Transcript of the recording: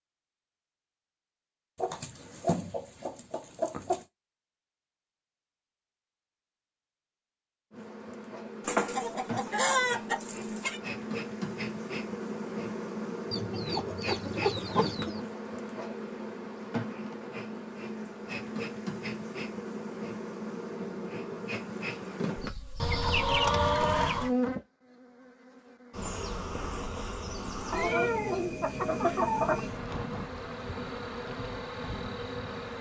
(no speech)